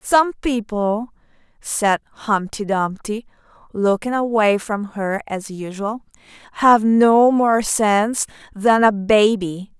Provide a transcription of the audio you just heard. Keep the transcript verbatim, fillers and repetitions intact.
Some people, said Humpty Dumpty, looking away from her as usual, have no more sense than a baby.